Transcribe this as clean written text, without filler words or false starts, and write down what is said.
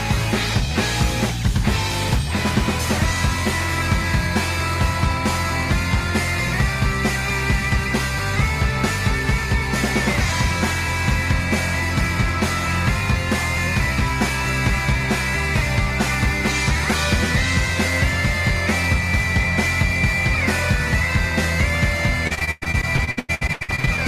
(no speech)